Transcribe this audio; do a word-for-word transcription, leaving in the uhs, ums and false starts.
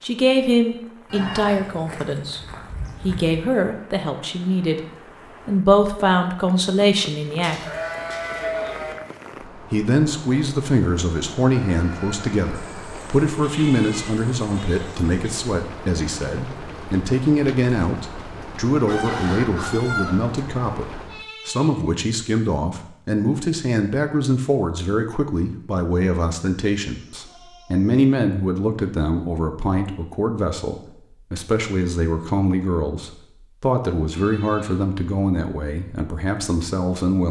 She gave him entire confidence. He gave her the help she needed, and both found consolation in the act. He then squeezed the fingers of his horny hand close together, put it for a few minutes under his armpit to make it sweat, as he said, and taking it again out, drew it over a ladle filled with melted copper, some of which he skimmed off, and moved his hand backwards and forwards very quickly by way of ostentation. And many men who had looked at them over a pint or quart vessel, especially as they were comely girls, thought that it was very hard for them to go in that way, and perhaps themselves unwilling.